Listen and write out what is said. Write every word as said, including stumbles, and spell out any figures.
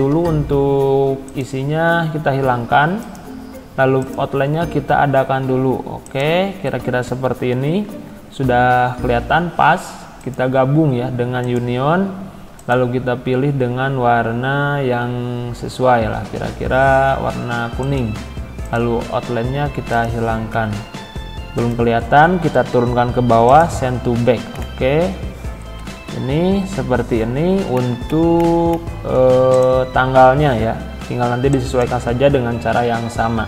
Dulu untuk isinya kita hilangkan, lalu outline-nya kita adakan dulu. Oke, kira-kira seperti ini. Sudah kelihatan pas. Kita gabung ya dengan union, lalu kita pilih dengan warna yang sesuai lah, kira-kira warna kuning. Lalu outline-nya kita hilangkan. Belum kelihatan, kita turunkan ke bawah, send to back. Oke, ini seperti ini untuk eh, tanggalnya ya, tinggal nanti disesuaikan saja dengan cara yang sama.